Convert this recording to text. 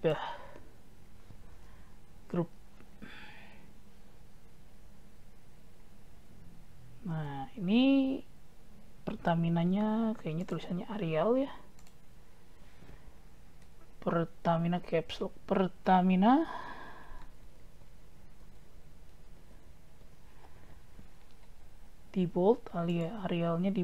grup. Nah, ini Pertamina-nya kayaknya tulisannya Arial ya. Pertamina caps lock Pertamina. Di bold, Arialnya di